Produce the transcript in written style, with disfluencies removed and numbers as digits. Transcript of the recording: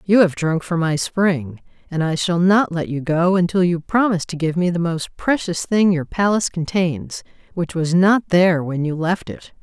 You have drunk from my spring, and I shall not let you go until you promise to give me the most precious thing your palace contains, which was not there when you left it."